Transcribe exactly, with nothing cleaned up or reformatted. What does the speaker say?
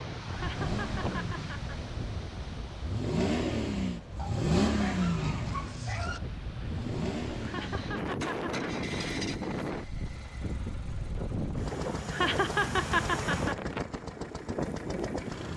(no speech)